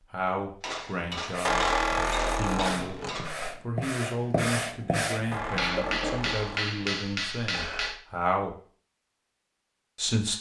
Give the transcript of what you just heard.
How, grandchild? He mumbled, for he was old enough to be grandparent to every living thing. How? Since